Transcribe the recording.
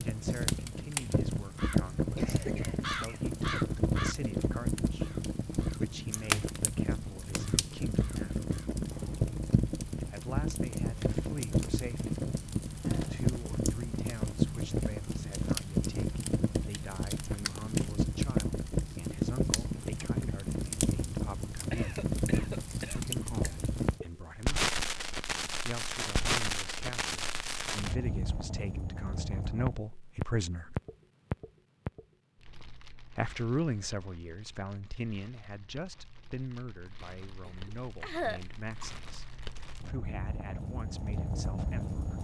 and Sarah continued his work with conquest until he took the city of Carthage, which he made the capital of his kingdom in Africa. At last they had to flee for safety. 2 or 3 towns which the Vandals had not yet taken, they died when Muhammad was a child, and his uncle, a kind-hearted man named Abu Kamil, took him home and brought him up. Yalsud-al-Din was captured, and Vitiges was taken to Constantinople, a prisoner. After ruling several years, Valentinian had just been murdered by a Roman noble named Maximus, who had at once made himself emperor.